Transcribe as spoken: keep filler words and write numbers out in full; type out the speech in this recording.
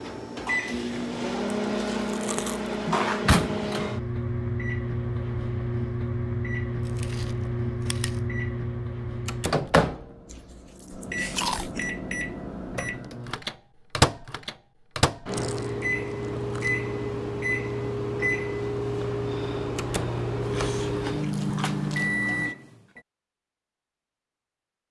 (no speech)